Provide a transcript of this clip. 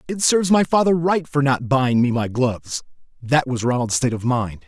It serves my father right for not buying me my gloves. That was Ronald's state of mind.